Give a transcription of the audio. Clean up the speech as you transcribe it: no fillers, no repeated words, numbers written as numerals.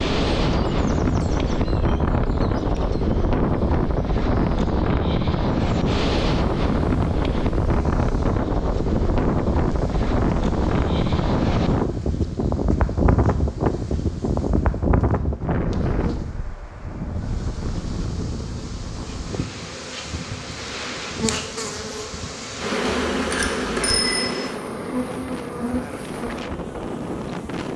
(no speech)